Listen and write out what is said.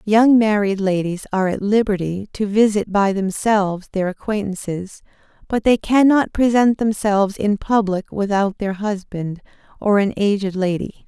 Young married ladies are at liberty to visit by themselves their acquaintances, but they cannot present themselves in public without their husband or an aged lady.